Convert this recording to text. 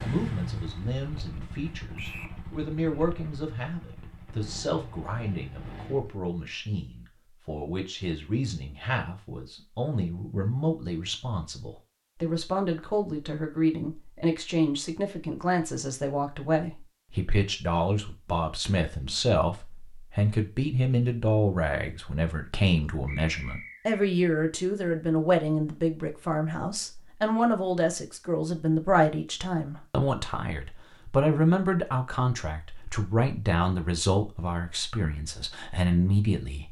movements of his limbs and features were the mere workings of habit, the self-grinding of a corporal machine for which his reasoning half was only remotely responsible. They responded coldly to her greeting and exchanged significant glances as they walked away. He pitched dollars with Bob Smith himself, and could beat him into doll rags whenever it came to a measurement. Every year or two there had been a wedding in the big brick farmhouse, and one of old Essex girls had been the bride each time. Somewhat tired, but I remembered our contract to write down the result of our experiences, and immediately